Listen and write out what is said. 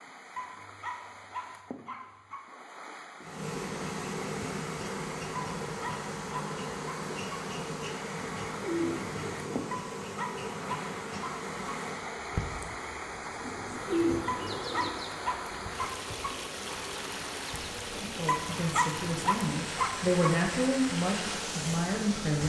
They were naturally much admired and praised